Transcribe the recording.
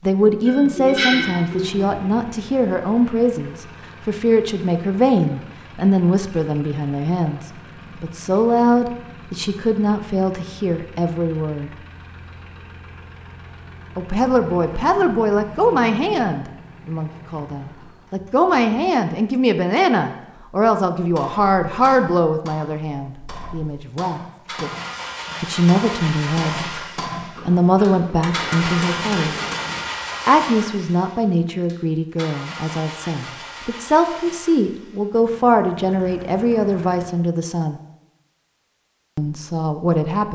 They would even say sometimes that she ought not to hear her own praises, for fear it should make her vain, and then whisper them behind their hands, but so loud that she could not fail to hear every word. "Oh, peddler boy, let go my hand!" the monkey called out. "Let go my hand and give me a banana, or else I'll give you a hard, hard blow with my other hand." The image of wrath, but she never turned her head, and the mother went back into her cottage. Agnes was not by nature a greedy girl, as I have said, but self-conceit will go far to generate every other vice under the sun. And saw what had happened.